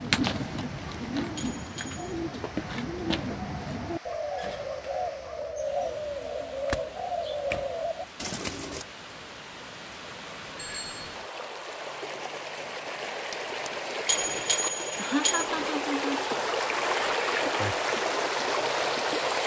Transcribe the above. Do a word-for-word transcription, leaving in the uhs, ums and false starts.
(no speech)